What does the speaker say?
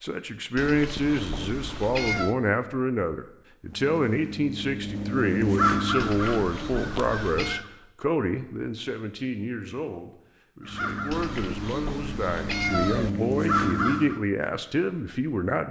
Such experiences as this followed one after another, until in 1863, with the Civil War in full progress, Cody, then 17 years old, received word that his mother was dying. The young boy immediately asked him if he were not